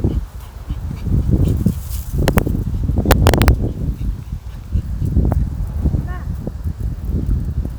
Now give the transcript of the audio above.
(no speech)